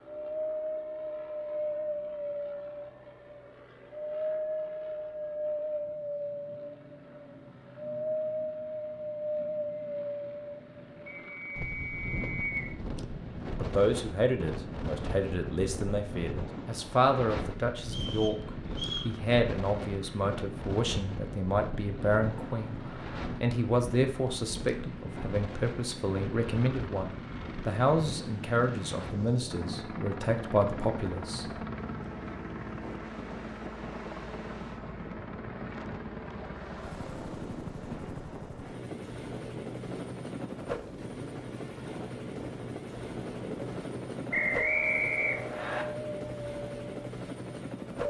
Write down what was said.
Those who hated it most hated it less than they feared it. As father of the Duchess of York, he had an obvious motive for wishing that there might be a barren queen, and he was therefore suspected of having purposefully recommended one. The houses and carriages of the ministers were attacked by the populace.